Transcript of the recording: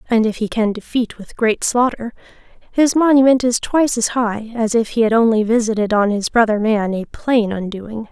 and if he can defeat with great slaughter, his monument is twice as high as if he had only visited on his brother man a plain undoing.